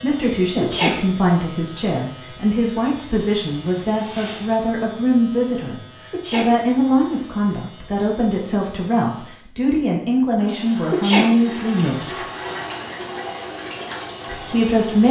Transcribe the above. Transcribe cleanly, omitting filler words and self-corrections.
Mr. Touchet was confined to his chair, and his wife's position was that of rather a grim visitor, so that in a line of conduct that opened itself to Ralph, duty and inclination were harmoniously mixed. He addressed